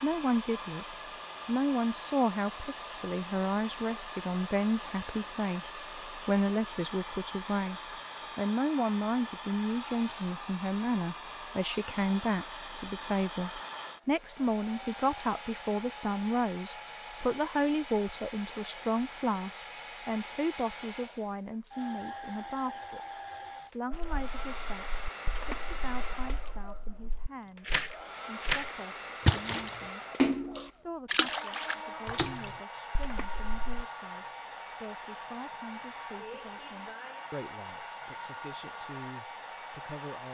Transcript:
No one did look. No one saw how pitifully her eyes rested on Ben's happy face when the letters were put away, and no one minded the new gentleness in her manner as she came back to the table. Next morning he got up before the sun rose, put the holy water into a strong flask, and 2 bottles of wine and some meat in a basket, slung them over his back, took his alpine staff in his hand, and set off to the mountains. He saw the cataracts of the Golden River springing from the hillside, scarcely 500 feet above him. Great light, but sufficient to cover all